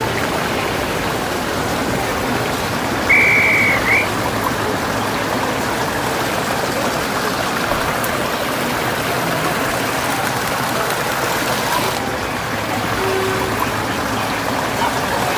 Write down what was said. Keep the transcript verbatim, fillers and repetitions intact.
(no speech)